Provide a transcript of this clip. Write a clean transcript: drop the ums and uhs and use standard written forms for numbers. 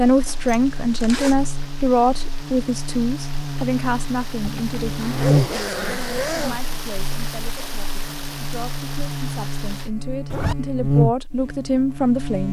Then with strength and gentleness he wrought with his tools, having cast nothing into the heat. A mighty place and delicate topic, he brought thickness and substance into it, until the board looked at him from the flame.